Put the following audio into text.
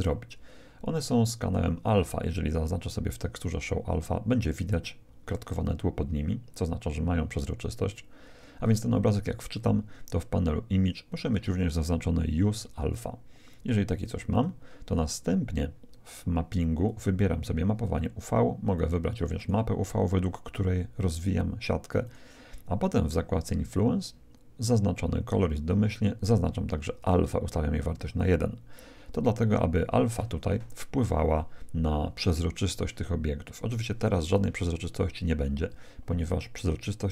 zrobić. One są z kanałem alfa. Jeżeli zaznaczę sobie w teksturze show alfa, będzie widać kratkowane tło pod nimi, co oznacza, że mają przezroczystość. A więc ten obrazek, jak wczytam, to w panelu Image muszę mieć również zaznaczone Use Alpha. Jeżeli takie coś mam, to następnie w mappingu wybieram sobie mapowanie UV, mogę wybrać również mapę UV, według której rozwijam siatkę, a potem w zakładce Influence zaznaczony kolor jest domyślnie, zaznaczam także alfa, ustawiam jej wartość na 1. To dlatego, aby alfa tutaj wpływała na przezroczystość tych obiektów. Oczywiście teraz żadnej przezroczystości nie będzie, ponieważ przezroczystość